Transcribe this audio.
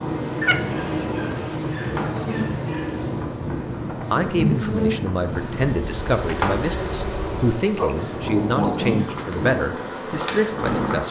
I gave information of my pretended discovery to my mistress, who, thinking she had not changed for the better, dismissed my successor